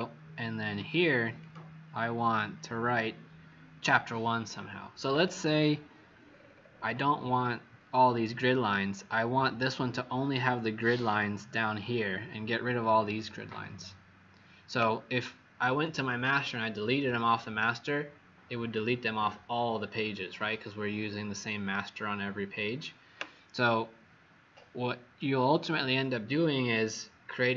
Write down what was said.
and then here I want to write chapter 1 somehow. So let's say I don't want all these grid lines. I want this one to only have the grid lines down here and get rid of all these grid lines. So if I went to my master and I deleted them off the master, it would delete them off all the pages, right? Because we're using the same master on every page. So what you'll ultimately end up doing is creating